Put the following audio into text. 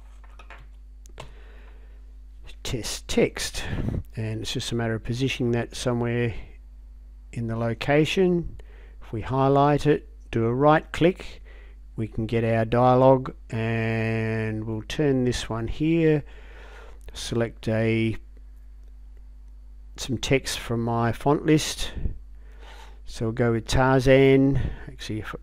test text, and it's just a matter of positioning that somewhere in the location. If we highlight it, do a right click, we can get our dialog, and we'll turn this one here, select some text from my font list. So we'll go with Tarzan. Actually,